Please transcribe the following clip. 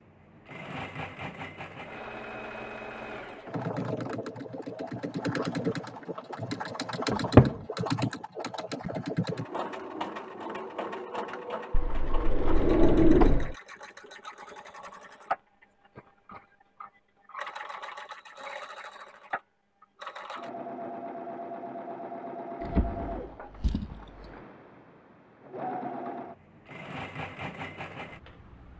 (no speech)